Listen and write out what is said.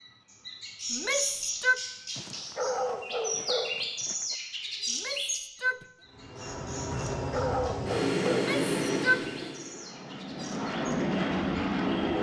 (no speech)